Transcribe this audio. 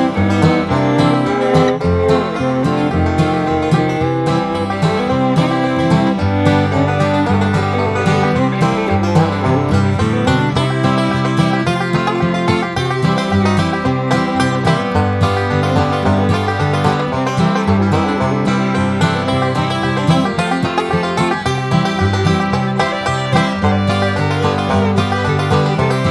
(no speech)